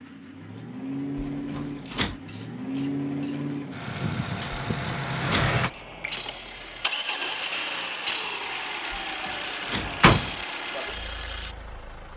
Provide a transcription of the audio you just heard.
(no speech)